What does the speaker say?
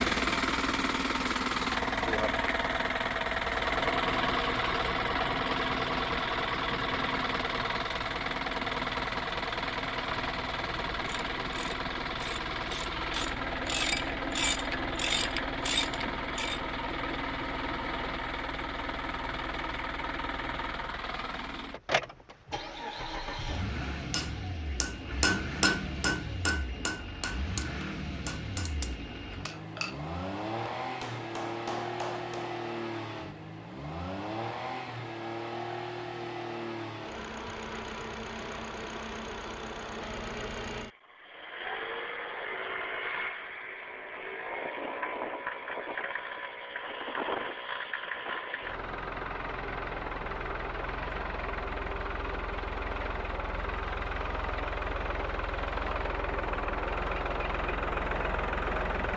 (no speech)